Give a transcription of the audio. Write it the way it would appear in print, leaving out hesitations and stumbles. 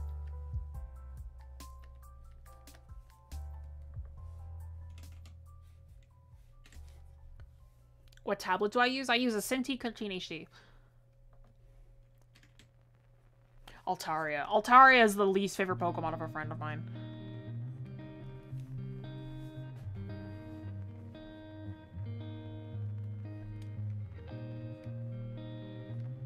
What tablet do I use? I use a Cintiq Cartoon HD. Altaria. Altaria is the least favorite Pokemon of a friend of mine.